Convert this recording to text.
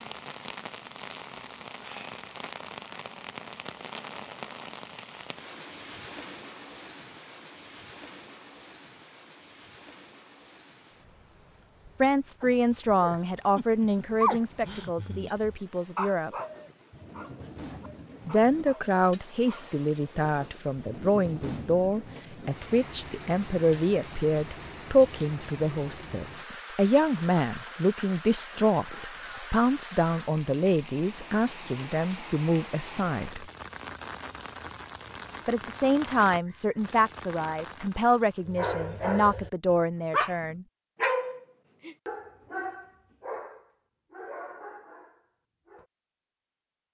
France, free and strong, had offered an encouraging spectacle to the other peoples of Europe. Then the crowd hastily retired from the drawing-room door, at which the emperor reappeared, talking to the hostess. A young man, looking distraught, pounced down on the ladies, asking them to move aside. But at the same time, certain facts arise, compel recognition, and knock at the door in their turn.